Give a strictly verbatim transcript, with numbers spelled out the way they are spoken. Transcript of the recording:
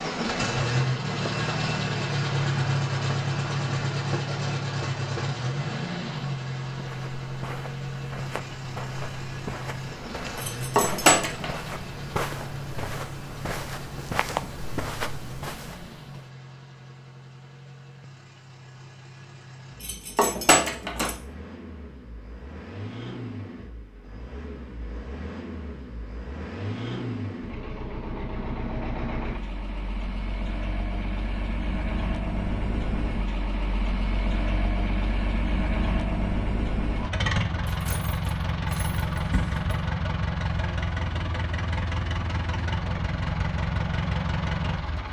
(no speech)